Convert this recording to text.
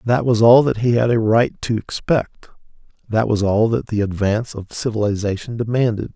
That was all that he had a right to expect. That was all that the advance of civilization demanded.